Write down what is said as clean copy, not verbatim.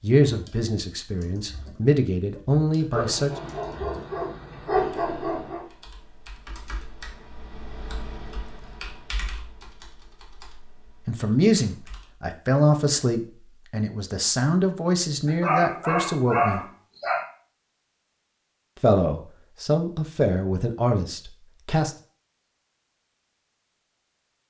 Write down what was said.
Years of business experience mitigated only by such... And from musing, I fell off asleep, and it was the sound of voices near that first awoke me. Fellow, some affair with an artist. Cast